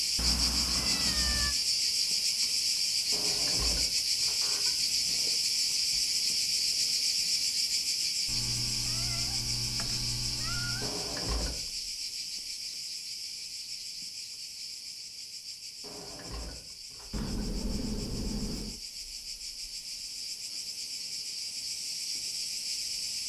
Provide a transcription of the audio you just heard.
(no speech)